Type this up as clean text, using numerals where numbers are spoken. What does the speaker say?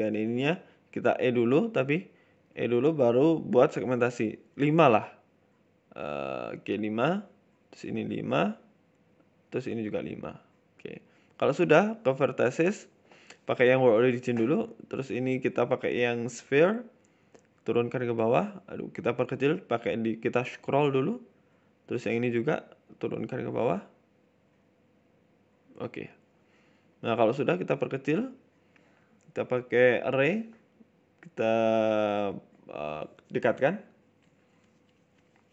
Dan ininya kita dulu, tapi dulu baru buat segmentasi 5 lah. Oke, 5, terus ini 5, terus ini juga 5. Oke. Kalau sudah ke vertices, pakai yang world origin dulu, terus ini kita pakai yang sphere, turunkan ke bawah. Kita perkecil, kita scroll dulu. Terus yang ini juga turunkan ke bawah. Oke. Nah, kalau sudah kita perkecil, kita pakai array, kita dekatkan.